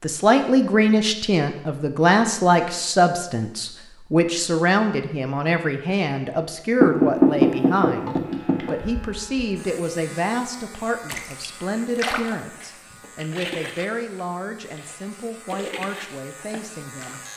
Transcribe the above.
The slightly greenish tint of the glass-like substance which surrounded him on every hand obscured what lay behind, but he perceived it was a vast apartment of splendid appearance, and with a very large and simple white archway facing him.